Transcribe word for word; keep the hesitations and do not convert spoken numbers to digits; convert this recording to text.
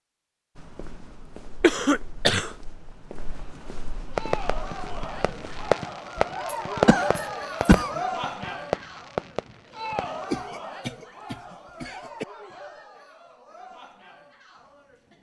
(no speech)